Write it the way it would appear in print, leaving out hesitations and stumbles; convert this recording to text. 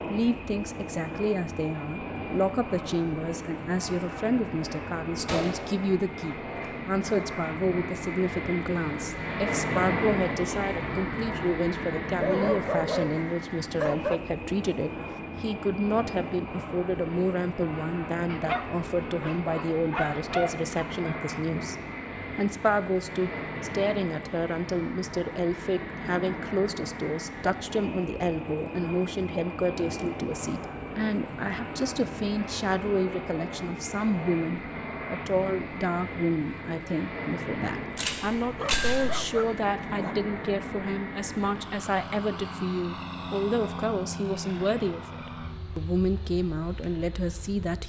Leave things exactly as they are, lock up the chambers, and as you're a friend of Mr. Cardlestone's, give you the key, answered Spargo with a significant glance. If Spargo had decided complete revenge for the cavalier fashion in which Mr. Elphick had treated it, he could not have been afforded a more ample one than that offered to him by the old barrister's reception of this news. And Spargo stood staring at her until Mr. Elphick, having closed his doors, touched him on the elbow and motioned him courteously to a seat. And I have just a faint, shadowy recollection of some woman, a tall, dark woman, I think, before that. I'm not at all sure that I didn't care for him as much as I ever did for you, although, of course, he wasn't worthy of it. The woman came out and let her see that